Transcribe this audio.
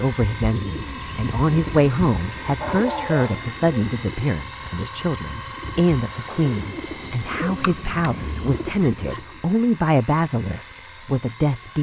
over his enemies, and on his way home had first heard of the sudden disappearance of his children and of the queen, and how his palace was tenanted only by a basilisk with a death